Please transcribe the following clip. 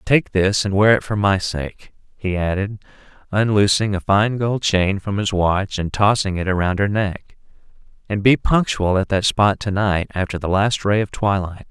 "Take this and wear it for my sake," he added, unloosing a fine gold chain from his watch and tossing it around her neck. "And be punctual at that spot tonight after the last ray of twilight."